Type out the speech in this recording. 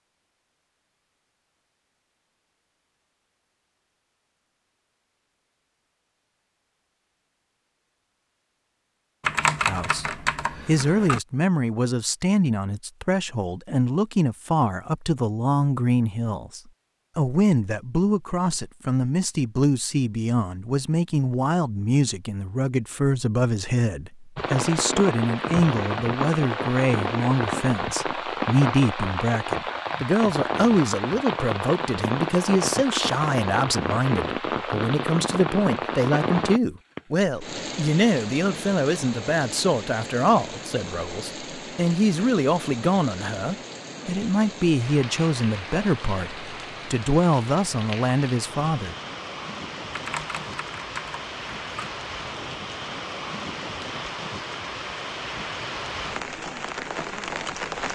His earliest memory was of standing on its threshold and looking afar up to the long green hills. A wind that blew across it from the misty blue sea beyond was making wild music in the rugged firs above his head as he stood in an angle of the weather-gray longer fence, knee-deep in bracken. The girls are always a little provoked at him because he is so shy and absent-minded, but when it comes to the point, they like him too. Well, you know, the old fellow isn't a bad sort after all, said Ruggles, and he's really awfully gone on her. Yet it might be he had chosen the better part, to dwell thus on the land of his father.